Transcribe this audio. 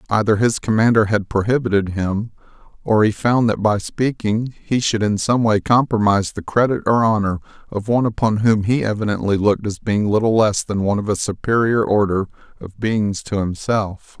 Either his commander had prohibited him, or he found that by speaking he should in some way compromise the credit or honor of one upon whom he evidently looked as being little less than one of a superior order of beings to himself.